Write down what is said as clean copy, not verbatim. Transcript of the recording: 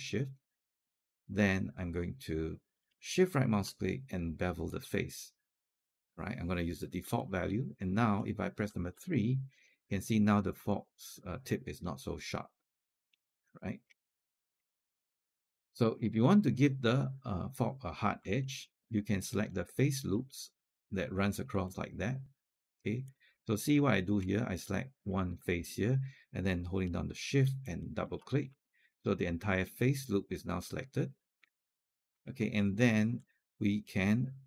shift. Then I'm going to shift right mouse click and bevel the face. Right, I'm going to use the default value. And now if I press number 3, you can see now the fox tip is not so sharp. Right. So if you want to give the fork a hard edge, you can select the face loops that runs across like that. Okay. So see what I do here. I select one face here and then holding down the shift and double click. So the entire face loop is now selected. Okay. And then we can